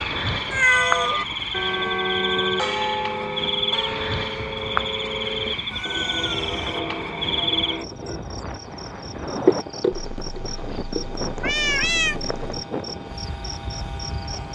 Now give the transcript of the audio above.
(no speech)